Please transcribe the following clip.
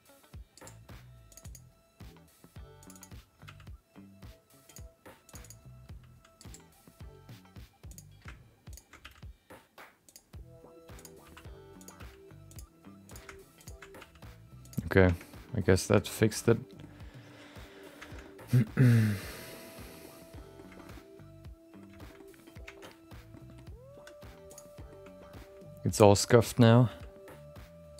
Okay, I guess that fixed it. It's all scuffed now.